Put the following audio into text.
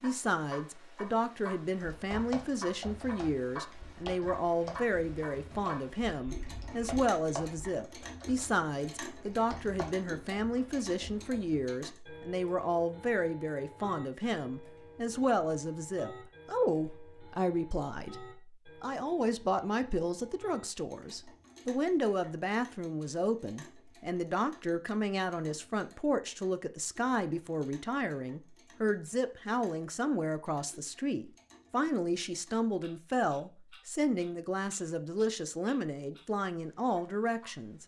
Besides, the doctor had been her family physician for years, and they were all very, very fond of him, as well as of Zip. Besides, the doctor had been her family physician for years, and they were all very, very fond of him, as well as of Zip. "Oh," I replied. "I always bought my pills at the drugstores." The window of the bathroom was open, and the doctor, coming out on his front porch to look at the sky before retiring, heard Zip howling somewhere across the street. Finally, she stumbled and fell, sending the glasses of delicious lemonade flying in all directions.